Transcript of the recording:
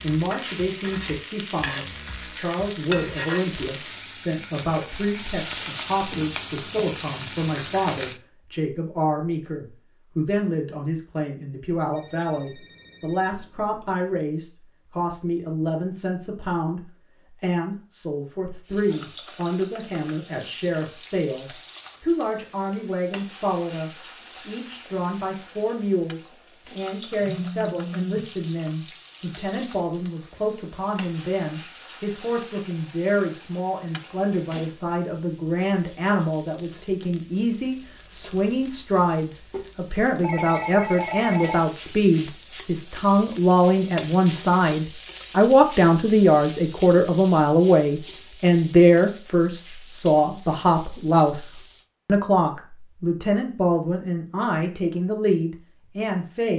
In March of 1865, Charles Wood of Olympia sent about 3 kegs of hoppers with silicon for my father, Jacob R. Meeker, who then lived on his claim in the Puyallup Valley. The last crop I raised cost me 11 cents a pound and sold for 3 under the hammer at sheriff's sales. 2 large army wagons followed us, each drawn by 4 mules and carrying several enlisted men. Lieutenant Baldwin was close upon him then, his horse looking very small and slender by the side of the grand animal that was taking easy, swinging strides, apparently without effort and without speed, his tongue lolling at one side. I walked down to the yards a quarter of a mile away, and there first saw the hop louse. 10 o'clock. Lieutenant Baldwin and I taking the lead, and Fay